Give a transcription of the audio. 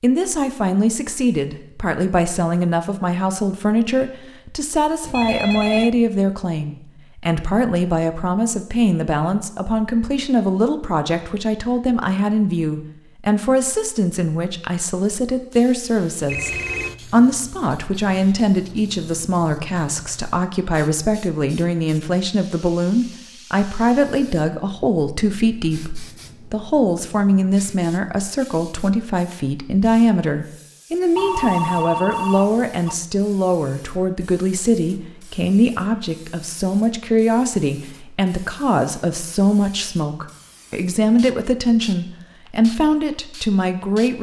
In this I finally succeeded, partly by selling enough of my household furniture to satisfy a moiety of their claim, and partly by a promise of paying the balance upon completion of a little project which I told them I had in view, and for assistance in which I solicited their services. On the spot which I intended each of the smaller casks to occupy respectively during the inflation of the balloon, I privately dug a hole 2 feet deep, the holes forming in this manner a circle 25 feet in diameter. In the meantime, however, lower and still lower toward the goodly city came the object of so much curiosity and the cause of so much smoke. I examined it with attention, and found it, to my great